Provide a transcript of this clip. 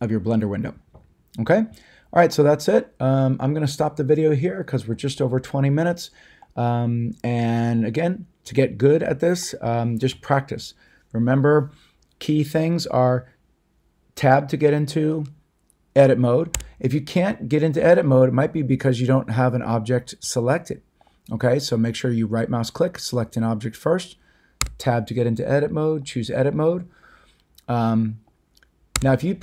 of your Blender window. Okay? All right, so that's it. I'm going to stop the video here because we're just over 20 minutes. And again, to get good at this, just practice. Remember, key things are tab to get into edit mode. If you can't get into edit mode, it might be because you don't have an object selected. Okay, so make sure you right mouse click, select an object first, tab to get into edit mode, choose edit mode. Now if you